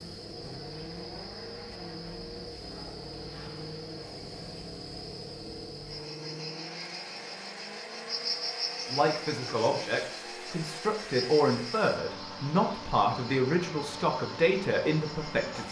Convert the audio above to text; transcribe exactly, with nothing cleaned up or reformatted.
Like physical objects, constructed or inferred, not part of the original stock of data in the perfected